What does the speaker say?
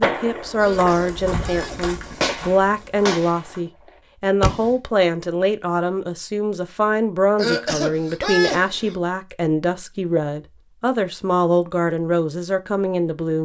The hips are large and handsome, black and glossy, and the whole plant in late autumn assumes a fine bronzy coloring between ashy black and dusky red. Other small old garden Roses are coming into bloom.